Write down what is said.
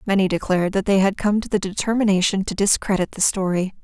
Many declared that they had come to the determination to discredit the story,